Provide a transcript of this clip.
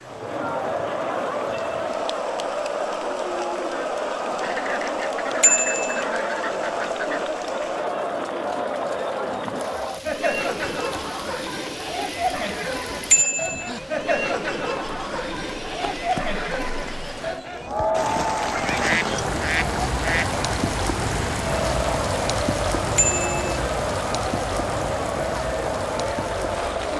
(no speech)